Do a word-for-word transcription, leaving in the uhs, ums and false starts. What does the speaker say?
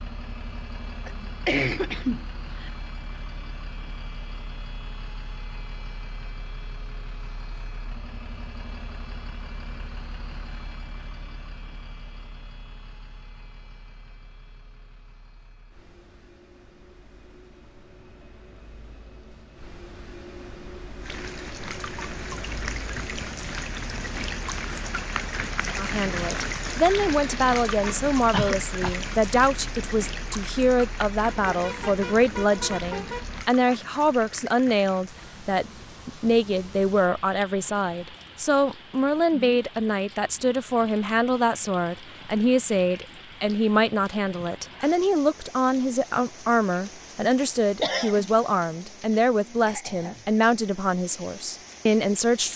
I'll handle it. Then they went to battle again so marvelously that doubt it was to hear of that battle for the great bloodshedding, and their hauberks unnailed, that naked they were on every side. So Merlin bade a knight that stood afore him handle that sword, and he essayed, and he might not handle it. And then he looked on his armour, and understood he was well armed, and therewith blessed him, and mounted upon his horse, in and searched